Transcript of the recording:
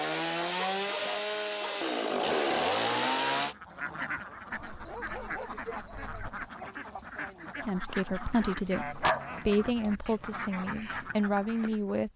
Tempt gave her plenty to do, bathing and poulticing me, and rubbing me with